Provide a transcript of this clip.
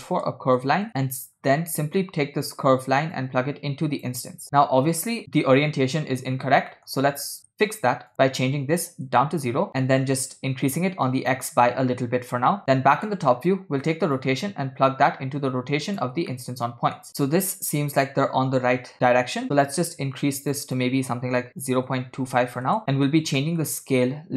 for a curve line and then simply take this curve line and plug it into the instance. Now obviously the orientation is incorrect, so let's fix that by changing this down to 0 and then just increasing it on the X by a little bit for now. Then back in the top view, we'll take the rotation and plug that into the rotation of the instance on points. So this seems like they're on the right direction. So let's just increase this to maybe something like 0.25 for now, and we'll be changing the scale